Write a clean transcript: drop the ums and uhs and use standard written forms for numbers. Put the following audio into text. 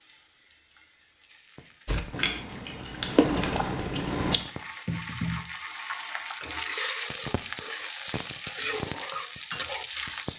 (no speech)